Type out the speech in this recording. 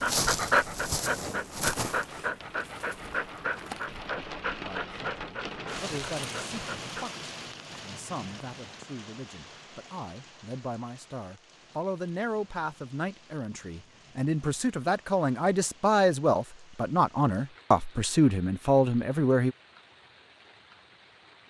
Others that of the secret of Christ, and some that of true religion. But I, led by my star, follow the narrow path of knight-errantry, and in pursuit of that calling I despise wealth, but not honor. Oft pursued him and followed him everywhere he